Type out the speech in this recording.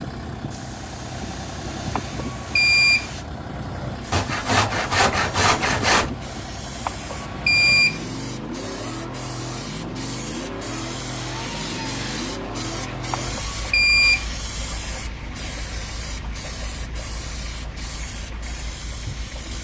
(no speech)